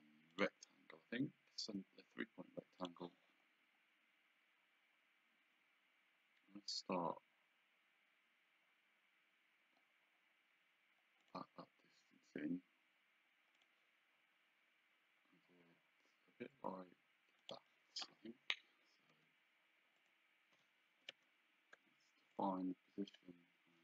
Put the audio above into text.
rectangle, I think, a 3-point rectangle. Let's start at that distance in, and a bit like that, I think. So let's define the position